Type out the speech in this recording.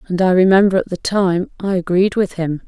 and I remember at the time I agreed with him.